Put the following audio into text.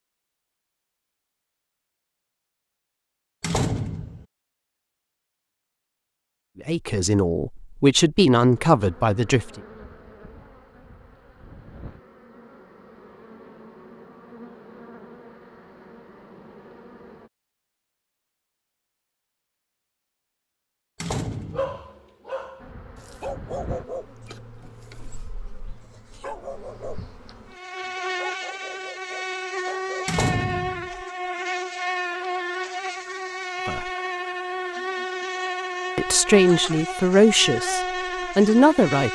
Acres in all, which had been uncovered by the drifting. Strangely ferocious, and another writer